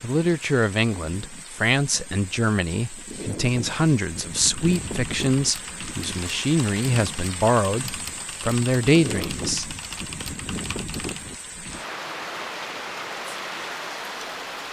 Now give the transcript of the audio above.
The literature of England, France, and Germany contains hundreds of sweet fictions whose machinery has been borrowed from their daydreams.